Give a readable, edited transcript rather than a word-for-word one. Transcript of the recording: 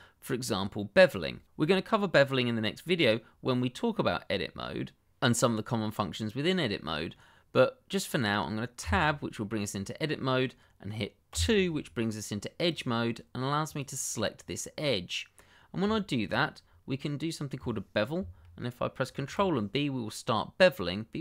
for example beveling. We're going to cover beveling in the next video when we talk about edit mode and some of the common functions within edit mode, but just for now I'm going to tab, which will bring us into edit mode, and hit 2, which brings us into edge mode and allows me to select this edge. And when I do that, we can do something called a bevel, and if I press Ctrl and B we will start beveling.